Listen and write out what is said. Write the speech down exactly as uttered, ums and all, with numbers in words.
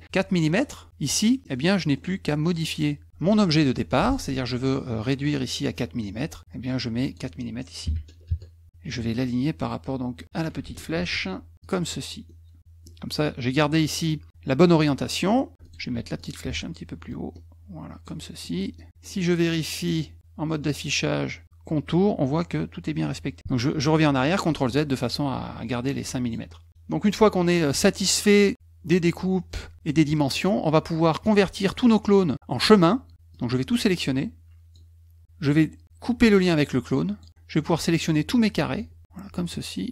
quatre millimètres, ici, eh bien je n'ai plus qu'à modifier mon objet de départ, c'est-à-dire je veux euh, réduire ici à quatre millimètres, eh bien je mets quatre millimètres ici. Et je vais l'aligner par rapport donc à la petite flèche, comme ceci. Comme ça, j'ai gardé ici la bonne orientation. Je vais mettre la petite flèche un petit peu plus haut, voilà, comme ceci. Si je vérifie en mode d'affichage contour, on voit que tout est bien respecté. Donc je, je reviens en arrière, contrôle Z, de façon à garder les cinq millimètres. Donc une fois qu'on est satisfait des découpes et des dimensions, on va pouvoir convertir tous nos clones en chemins. Donc je vais tout sélectionner, je vais couper le lien avec le clone, je vais pouvoir sélectionner tous mes carrés, voilà, comme ceci,